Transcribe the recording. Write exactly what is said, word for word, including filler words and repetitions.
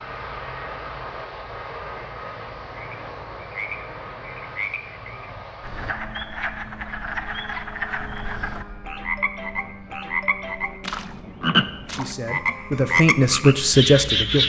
She said, with a faintness which suggested a guilty